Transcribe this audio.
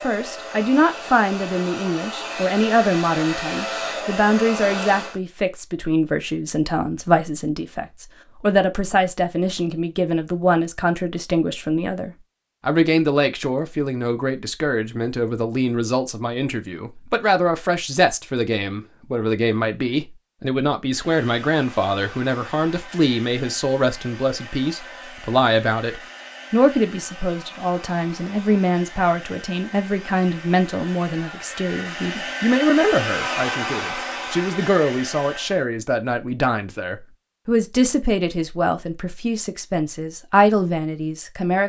First, I do not find that in the English, or any other modern tongue, the boundaries are exactly fixed between virtues and talents, vices and defects, or that a precise definition can be given of the one as contradistinguished from the other. I regained the lake shore, feeling no great discouragement over the lean results of my interview, but rather a fresh zest for the game, whatever the game might be, and it would not be square to my grandfather, who never harmed a flea, may his soul rest in blessed peace, to lie about it. Nor could it be supposed at all times in every man's power to attain every kind of mental more than of exterior beauty. You may remember her, I concluded. She was the girl we saw at Sherry's that night we dined there. Who has dissipated his wealth in profuse expenses, idle vanities, chimerical